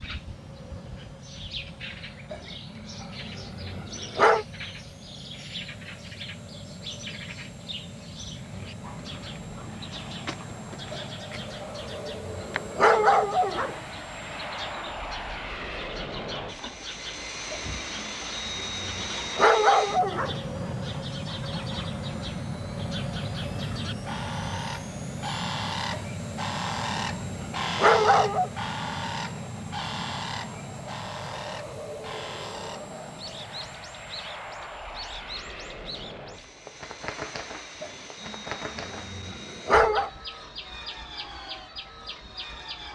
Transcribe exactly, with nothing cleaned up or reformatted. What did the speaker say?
(no speech)